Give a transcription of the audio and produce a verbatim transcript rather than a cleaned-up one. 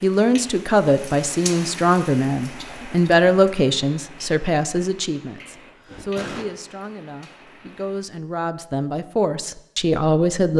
He learns to covet by seeing stronger men in better locations surpass his achievements. So if he is strong enough, he goes and robs them by force. She always had lived